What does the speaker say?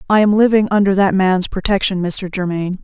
I am living under that man's protection, Mr. Germain.